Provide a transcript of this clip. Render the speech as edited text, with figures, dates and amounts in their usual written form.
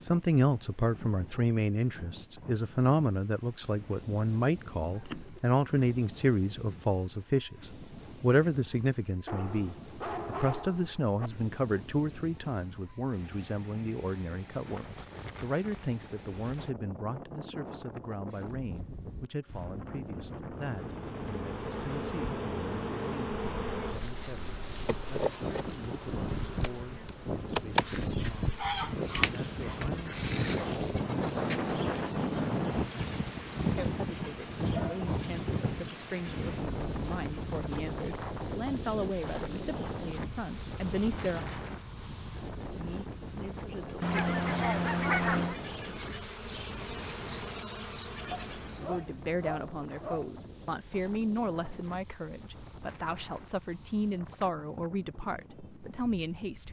Something else apart from our three main interests is a phenomena that looks like what one might call an alternating series of falls of fishes. Whatever the significance may be, the crust of the snow has been covered 2 or 3 times with worms resembling the ordinary cutworms. The writer thinks that the worms had been brought to the surface of the ground by rain, which had fallen previously. That, in Memphis, Tennessee, before he answered, the land fell away rather precipitately in front, and beneath their eyes. Rode to bear down upon their foes, not fear me, nor lessen my courage. But thou shalt suffer teen and sorrow, or we depart. But tell me in haste,